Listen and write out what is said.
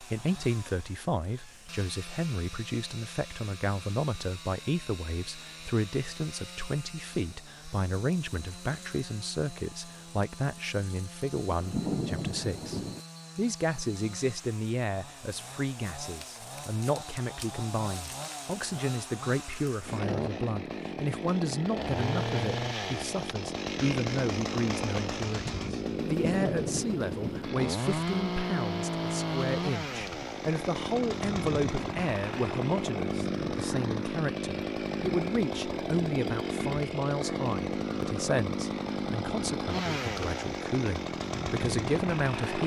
In 1835, Joseph Henry produced an effect on a galvanometer by ether waves through a distance of 20 feet by an arrangement of batteries and circuits like that shown in Figure 1, Chapter 6. These gases exist in the air as free gases and not chemically combined. Oxygen is the great purifier of the blood, and if one does not get enough of it, he suffers, even though he breathes no impurities. The air at sea level weighs 15 pounds to the square inch, and if the whole envelope of air were homogeneous, the same in character, it would reach only about 5 miles high at its ends, and consequently a gradual cooling, because a given amount of heat